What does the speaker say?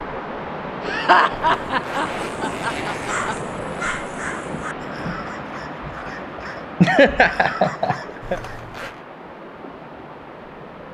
(no speech)